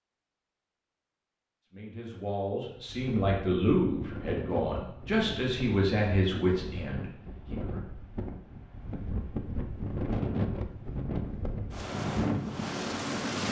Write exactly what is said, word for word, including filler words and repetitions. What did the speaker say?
Made his walls seem like the Louvre had gone, just as he was at his wits' end here.